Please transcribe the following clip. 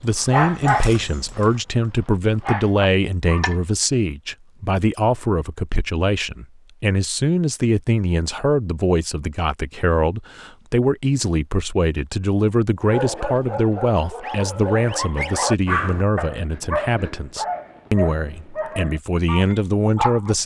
The same impatience urged him to prevent the delay and danger of a siege by the offer of a capitulation, and as soon as the Athenians heard the voice of the Gothic herald, they were easily persuaded to deliver the greatest part of their wealth as the ransom of the city of Minerva and its inhabitants. January, and before the end of the winter of the